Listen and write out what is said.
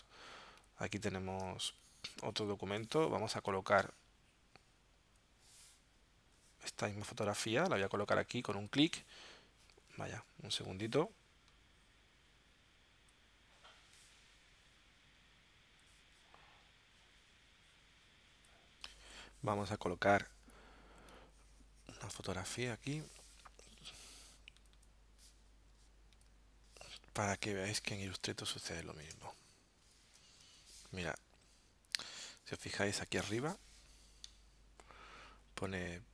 Aquí tenemos otro documento. Vamos a colocar esta misma fotografía, la voy a colocar aquí con un clic. Vaya, un segundito. Vamos a colocar una fotografía aquí para que veáis que en Illustrator sucede lo mismo. Mirad, si os fijáis aquí arriba pone